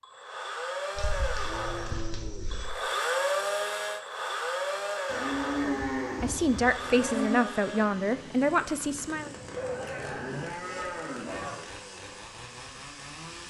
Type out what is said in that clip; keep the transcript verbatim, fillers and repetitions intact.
I've seen dark faces enough out yonder, and I want to see smiling...